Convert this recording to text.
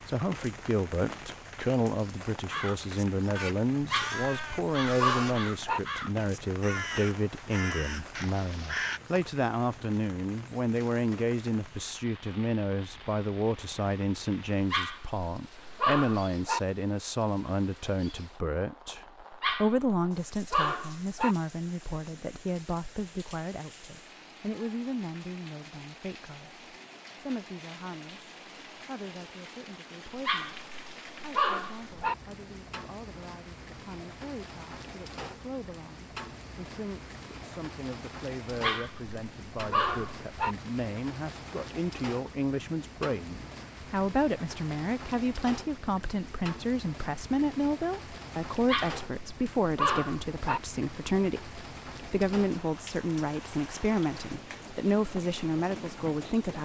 Sir Humphrey Gilbert, Colonel of the British forces in the Netherlands, was poring over the manuscript narrative of David Ingram, Mariner. Later that afternoon, when they were engaged in the pursuit of minnows by the waterside in St. James's Park, Emmeline said in a solemn undertone to Bert, "Over the long-distance telephone, Mr. Marvin reported that he had bought the required outfit, and it was even then being loaded on the freight car. Some of these are harmless, others are to a certain degree poisonous, as, for example, are the leaves of all the varieties of the common cherry top to which the sloe belongs." "We think something of the flavour represented by the good captain's name has got into your Englishman's brain." "How about it, Mr. Merrick? Have you plenty of competent printers and pressmen at Millville?" "A corps of experts before it is given to the practicing fraternity. The government holds certain rights in experimenting that no physician or medical school would think of